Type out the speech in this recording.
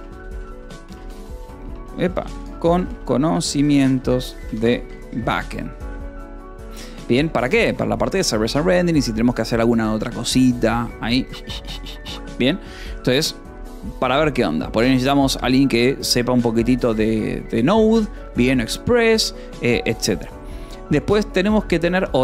con conocimientos de backend. Bien, ¿para qué? Para la parte de server-side rendering, si tenemos que hacer alguna otra cosita ahí. Bien, entonces, para ver qué onda. Por ahí necesitamos a alguien que sepa un poquitito de Node, bien, Express, etc. Después tenemos que tener